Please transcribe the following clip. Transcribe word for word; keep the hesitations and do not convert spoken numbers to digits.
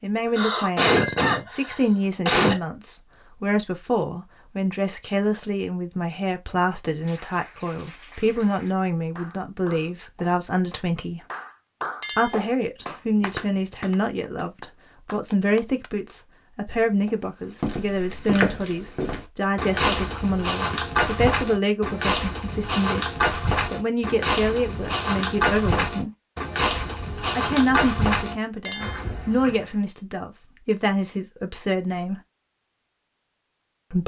It may look my age, sixteen years and ten months, whereas before, when dressed carelessly and with my hair plastered in a tight coil, people not knowing me would not believe that I was under twenty. Arthur Herriot, whom the attorneys had not yet loved, bought some very thick boots, a pair of knickerbockers, together with stern toddies, digest of common law. The best of the legal profession consists in this, that when you get fairly at work you may give over working. I care nothing for Mister Camperdown, nor yet for Mister Dove, if that is his absurd name.